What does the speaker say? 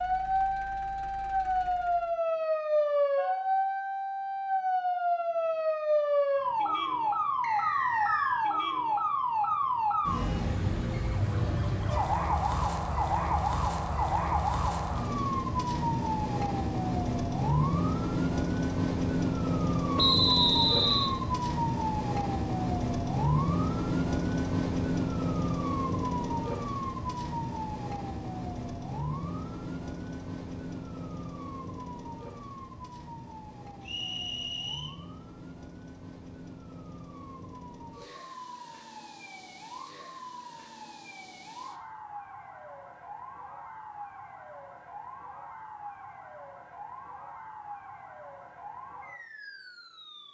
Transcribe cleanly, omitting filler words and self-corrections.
(no speech)